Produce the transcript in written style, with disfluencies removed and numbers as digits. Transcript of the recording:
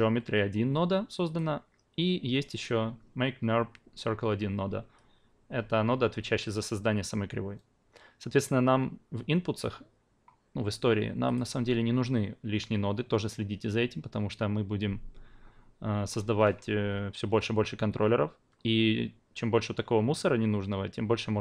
Geometry 1 нода создана, и есть еще MakeNURB-Circle1 нода. Это нода, отвечающая за создание самой кривой. Соответственно, нам в инпутсах, в истории, нам на самом деле не нужны лишние ноды. Тоже следите за этим, потому что мы будем создавать все больше и больше контроллеров. И чем больше такого мусора ненужного, тем больше можно